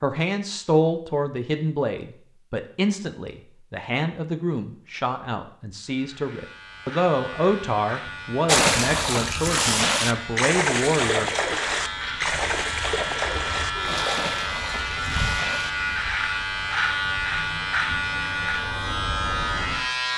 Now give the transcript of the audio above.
Her hand stole toward the hidden blade, but instantly the hand of the groom shot out and seized her wrist. Although Ottar was an excellent swordsman and a brave warrior,